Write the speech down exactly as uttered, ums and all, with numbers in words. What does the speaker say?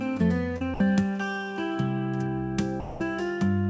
(no speech)